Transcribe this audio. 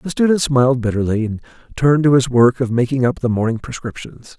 The student smiled bitterly and turned to his work of making up the morning prescriptions.